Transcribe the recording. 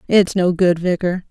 It's no good, Vicar.